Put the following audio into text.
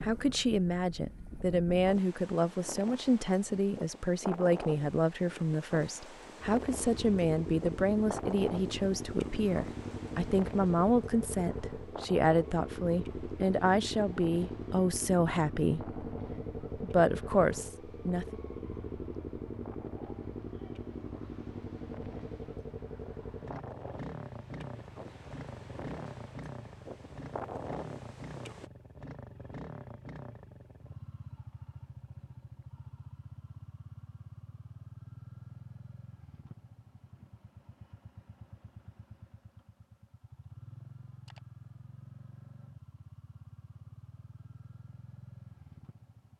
How could she imagine that a man who could love with so much intensity as Percy Blakeney had loved her from the first? How could such a man be the brainless idiot he chose to appear? "I think Maman will consent," she added thoughtfully, "and I shall be, oh, so happy. But, of course, nothing."